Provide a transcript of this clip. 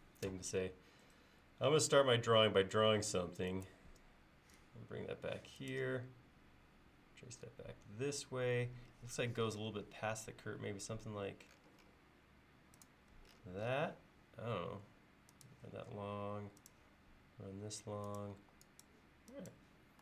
thing to say. I'm going to start my drawing by drawing something. I'll bring that back here. Trace that back this way. Looks like it goes a little bit past the curve, maybe something like that. I don't know. Run that long, run this long. All right.